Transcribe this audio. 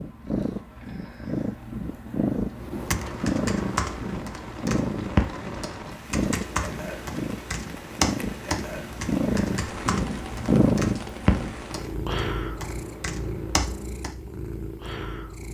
(no speech)